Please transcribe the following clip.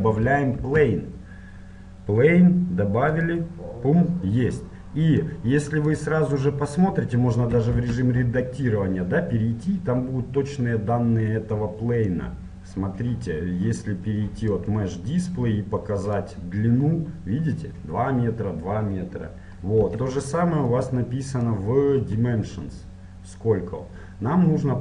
Добавляем plain. Plain добавили, пум, есть. И если вы сразу же посмотрите, можно даже в режим редактирования, да, перейти, там будут точные данные этого плейна. Смотрите, если перейти от Mesh Display и показать длину, видите, 2 метра, 2 метра. Вот, то же самое у вас написано в Dimensions. Сколько? Нам нужно